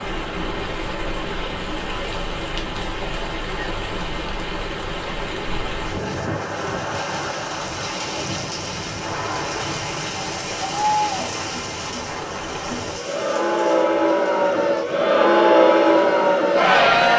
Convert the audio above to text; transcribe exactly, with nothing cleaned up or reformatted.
(no speech)